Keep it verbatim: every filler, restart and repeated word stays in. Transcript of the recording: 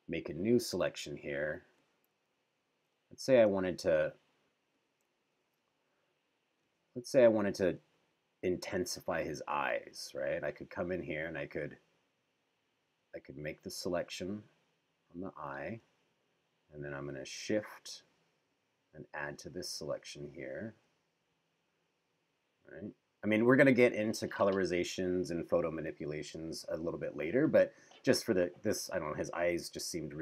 make a new selection here. Let's say I wanted to, let's say I wanted to intensify his eyes, right? I could come in here and I could, I could make the selection on the eye, and then I'm going to shift and add to this selection here, right? I mean, we're going to get into colorizations and photo manipulations a little bit later, but just for the, this, I don't know, his eyes just seemed